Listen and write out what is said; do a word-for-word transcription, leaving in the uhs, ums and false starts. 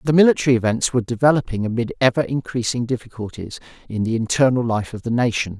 The military events were developing amid ever-increasing difficulties in the internal life of the nation.